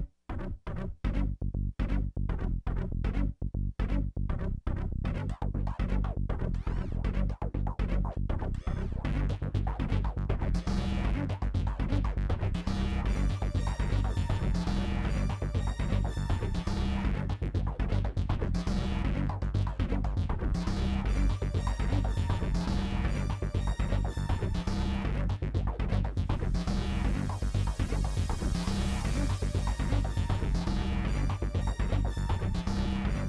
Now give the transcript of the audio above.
(no speech)